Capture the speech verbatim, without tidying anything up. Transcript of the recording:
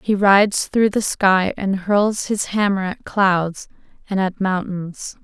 He rides through the sky and hurls his hammer at clouds and at mountains.